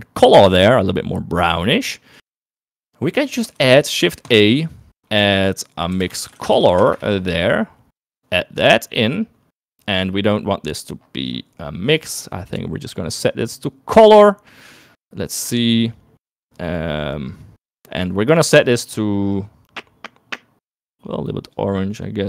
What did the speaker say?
color there, a little bit more brownish. We can just add Shift-A, add a mixed color there, add that in. And we don't want this to be a mix. I think we're just going to set this to color. Let's see. And we're going to set this to, well, a little bit orange, I guess.